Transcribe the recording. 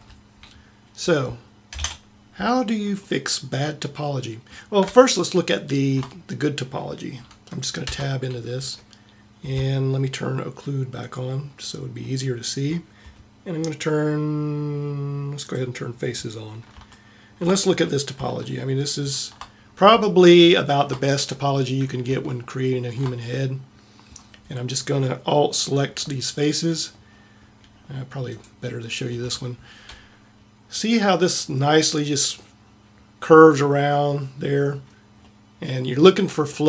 So, how do you fix bad topology? Well, first let's look at the good topology. I'm just going to tab into this, and let me turn Occlude back on so it would be easier to see. And I'm going to let's go ahead and turn Faces on. And let's look at this topology. I mean, this is probably about the best topology you can get when creating a human head. And I'm just going to Alt select these faces. Probably better to show you this one. See how this nicely just curves around there? And you're looking for flow.